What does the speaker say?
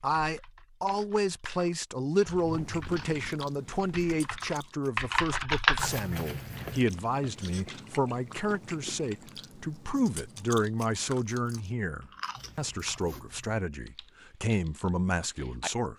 I always placed a literal interpretation on the 28th chapter of the first book of Samuel. He advised me, for my character's sake, to prove it during my sojourn here. The master stroke of strategy came from a masculine source.